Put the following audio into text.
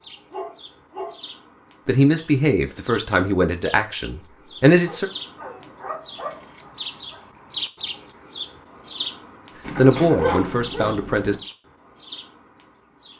That he misbehaved the first time he went into action, and it is than a boy when first bound apprentice